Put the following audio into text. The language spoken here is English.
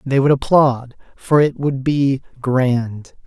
They would applaud, for it would be grand.